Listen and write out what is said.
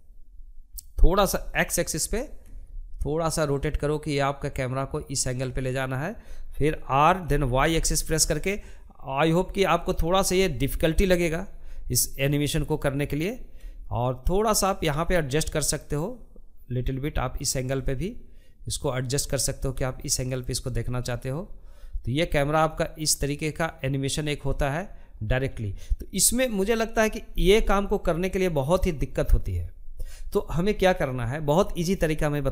थोड़ा सा x axis पे थोड़ा सा रोटेट करो कि आपका कैमरा को इस एंगल पे ले जाना है। फिर are then Y axis press करके, आई होप कि आपको थोड़ा सा ये डिफ़िकल्टी लगेगा इस एनिमेशन को करने के लिए, और थोड़ा सा आप यहाँ पे एडजस्ट कर सकते हो लिटिल बिट। आप इस एंगल पे भी इसको एडजस्ट कर सकते हो कि आप इस एंगल पे इसको देखना चाहते हो। तो ये कैमरा आपका इस तरीके का एनिमेशन एक होता है डायरेक्टली। तो इसमें मुझे लगता है कि ये काम को करने के लिए बहुत ही दिक्कत होती है। तो हमें क्या करना है, बहुत ईजी तरीका मैं